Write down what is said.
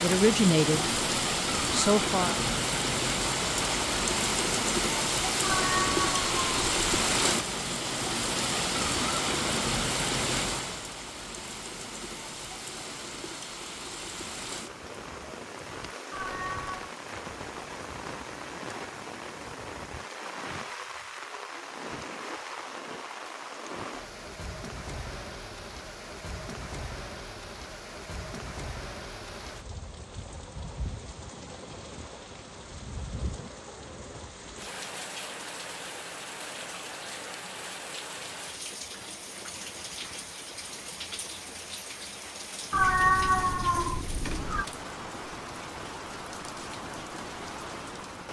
It originated so far.